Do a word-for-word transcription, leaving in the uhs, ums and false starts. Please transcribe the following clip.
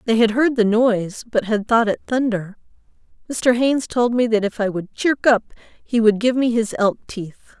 They had heard the noise, but had thought it thunder. Mister Haynes told me that if I would chirk up, he would give me his elk teeth.